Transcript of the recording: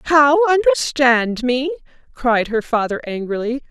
"How understand me?" cried her father angrily.